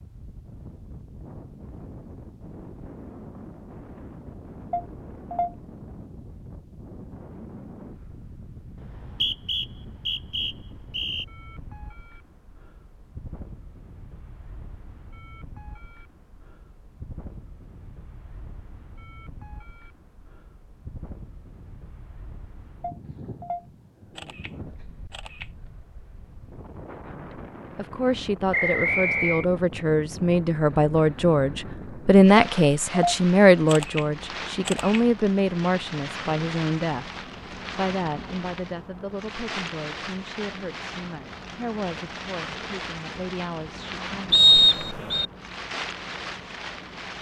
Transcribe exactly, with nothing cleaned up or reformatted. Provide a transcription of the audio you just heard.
Of course, she thought that it referred to the old overtures made to her by Lord George, but in that case, had she married Lord George, she could only have been made a marchioness by his own death. By that, and by the death of the little peasant boy whom she had hurt so much. There was, of course, a taking that Lady Alice should come.